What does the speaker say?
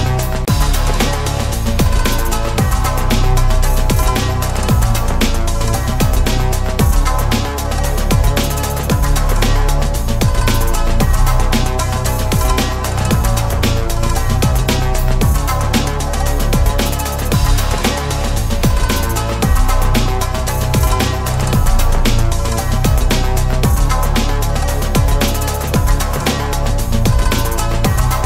(no speech)